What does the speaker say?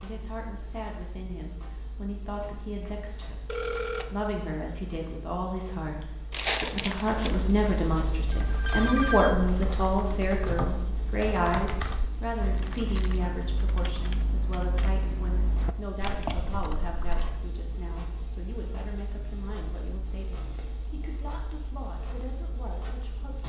and his heart was sad within him when he thought that he had vexed her, loving her as he did with all his heart, with a heart that was never demonstrative. Emily Wharton was a tall, fair girl, with grey eyes, rather exceeding the average proportions, as well as height of women. "No doubt your papa will have it out with you just now, so you had better make up your mind what you will say to him." "He could not dislodge whatever it was which